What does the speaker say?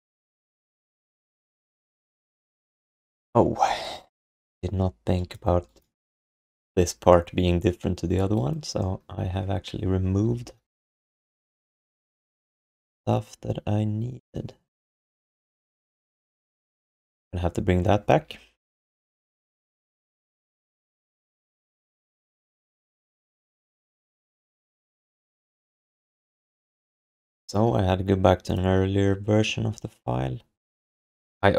Oh, did not think about this part being different to the other one, so I have actually removed stuff that I needed. I have to bring that back. So I had to go back to an earlier version of the file. I